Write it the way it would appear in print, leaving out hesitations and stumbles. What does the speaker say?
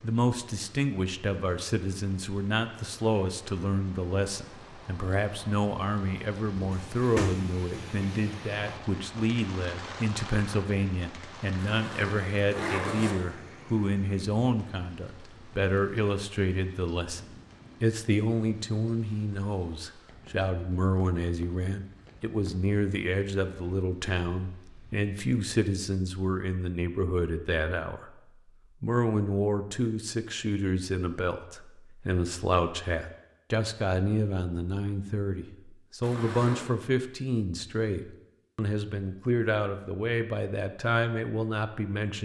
The most distinguished of our citizens were not the slowest to learn the lesson, and perhaps no army ever more thoroughly knew it than did that which Lee led into Pennsylvania, and none ever had a leader who in his own conduct better illustrated the lesson. "It's the only tune he knows," shouted Merwin as he ran. It was near the edge of the little town, and few citizens were in the neighborhood at that hour. Merwin wore 2 6-shooters in a belt and a slouch hat. "Just got in on the 9:30. Sold a bunch for 15 straight. One has been cleared out of the way. By that time it will not be mentioned